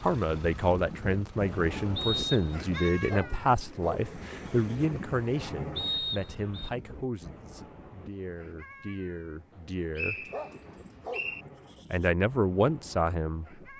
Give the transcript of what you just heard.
Karma, they call that transmigration for sins you did in a past life. The reincarnation met him Pike Hoses. Dear. And I never once saw him